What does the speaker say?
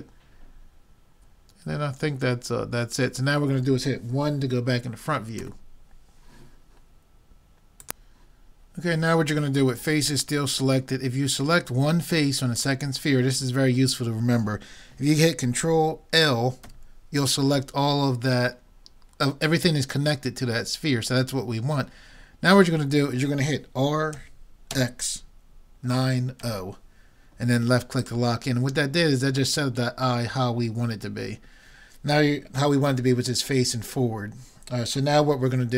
And then I think that's it. So now we're going to do is hit 1 to go back in the front view. Okay, now what you're going to do with faces still selected, if you select one face on the second sphere, this is very useful to remember. If you hit Control L, you'll select all of that, everything is connected to that sphere. So that's what we want. Now what you're going to do is you're going to hit RX90 and then left click to lock in. And what that did is that just set that eye how we want it to be. Now how we want it to be was his face and forward. So now what we're going to do